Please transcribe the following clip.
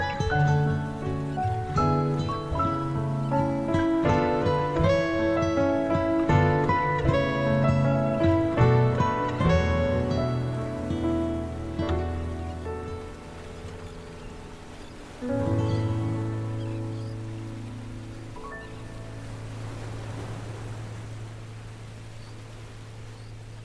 (no speech)